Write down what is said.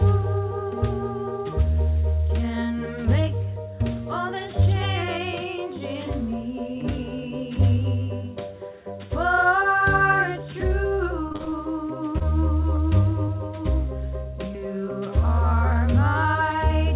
(no speech)